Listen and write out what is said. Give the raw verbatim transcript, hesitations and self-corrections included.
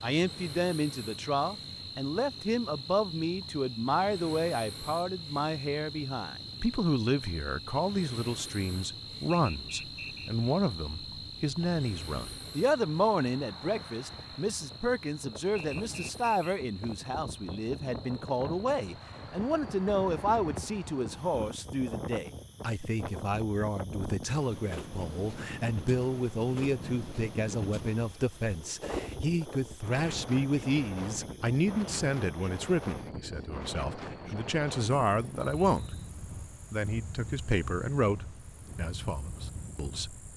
I emptied them into the trough and left him above me to admire the way I parted my hair behind. People who live here call these little streams runs, and one of them is Nanny's Run. The other morning at breakfast, Missus Perkins observed that Mister Stiver, in whose house we live, had been called away, and wanted to know if I would see to his horse through the day. I think if I were armed with a telegraph pole and Bill with only a toothpick as a weapon of defense, he could thrash me with ease. I needn't send it when it's written, he said to himself, and the chances are that I won't. Then he took his paper and wrote as follows.